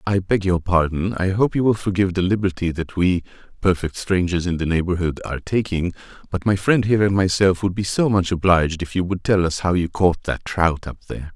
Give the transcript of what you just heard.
I beg your pardon. I hope you will forgive the liberty that we, perfect strangers in the neighborhood, are taking, but my friend here and myself would be so much obliged if you would tell us how you caught that trout up there.